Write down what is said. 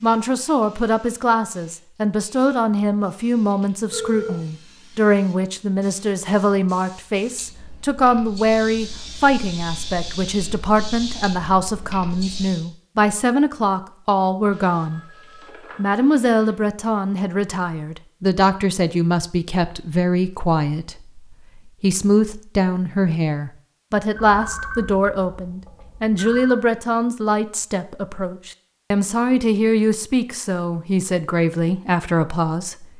Montresor put up his glasses and bestowed on him a few moments of scrutiny, during which the minister's heavily marked face took on the wary, fighting aspect which his department and the House of Commons knew. By 7 o'clock, all were gone. Mademoiselle Le Breton had retired. The doctor said you must be kept very quiet. He smoothed down her hair. But at last the door opened, and Julie Le Breton's light step approached. "I am sorry to hear you speak so," he said gravely, after a pause.